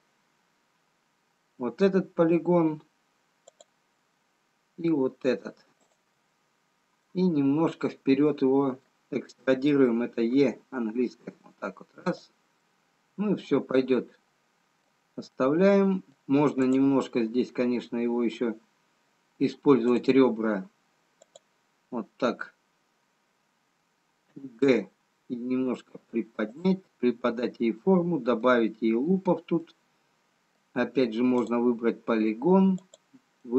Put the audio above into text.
Вот этот полигон и вот этот. И немножко вперед его экстрадируем. Это Е английское. Вот так вот. Раз. Ну и все, пойдет. Оставляем. Можно немножко здесь, конечно, его еще использовать ребра. Вот так. Г. И немножко приподать ей форму. Добавить ей лупов тут. Опять же можно выбрать полигон.